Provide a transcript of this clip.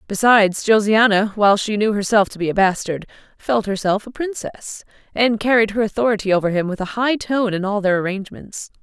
Besides, Josiana, while she knew herself to be a bastard, felt herself a princess, and carried her authority over him with a high tone in all their arrangements.